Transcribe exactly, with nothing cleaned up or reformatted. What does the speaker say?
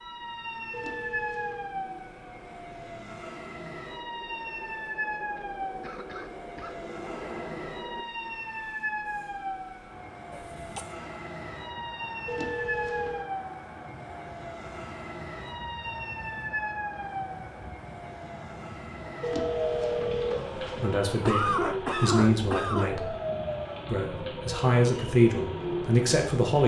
And as for Dick, his needs were like the lead, were as high as a cathedral, and except for the holly